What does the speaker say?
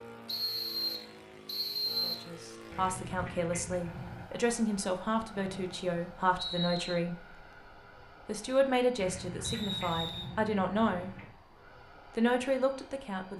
Asked the Count carelessly, addressing himself half to Bertuccio, half to the notary. The steward made a gesture that signified, "I do not know." The notary looked at the Count with